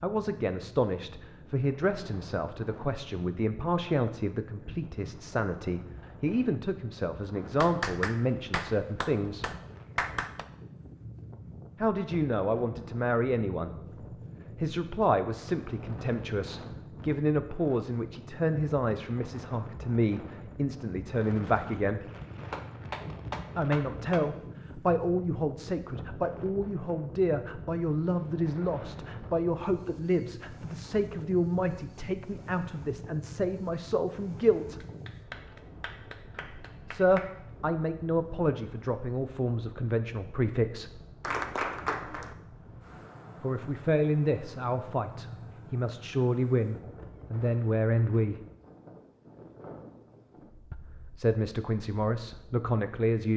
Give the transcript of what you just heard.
I was again astonished, for he addressed himself to the question with the impartiality of the completest sanity. He even took himself as an example when he mentioned certain things. "How did you know I wanted to marry anyone?" His reply was simply contemptuous, given in a pause in which he turned his eyes from Mrs. Harker to me, instantly turning them back again. "I may not tell. By all you hold sacred, by all you hold dear, by your love that is lost, by your hope that lives, for the sake of the Almighty, take me out of this and save my soul from guilt." Sir, I make no apology for dropping all forms of conventional prefix. For if we fail in this, our fight, he must surely win, and then where end we? Said Mr. Quincey Morris, laconically as usual.